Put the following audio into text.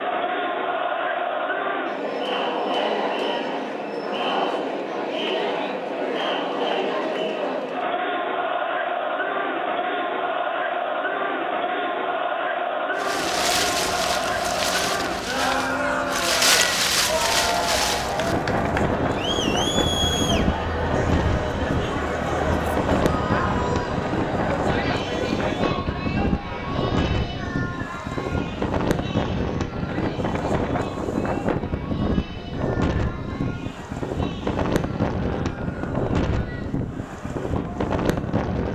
(no speech)